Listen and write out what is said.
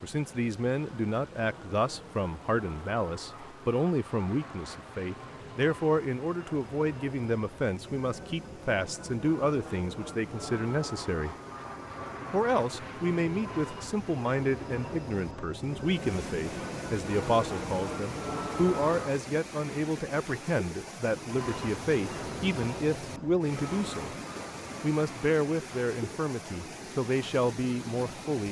For since these men do not act thus from hardened malice, but only from weakness of faith, therefore, in order to avoid giving them offense, we must keep fasts and do other things which they consider necessary. Or else, we may meet with simple-minded and ignorant persons, weak in the faith, as the Apostle calls them, who are as yet unable to apprehend that liberty of faith, even if willing to do so. We must bear with their infirmity, till they shall be more fully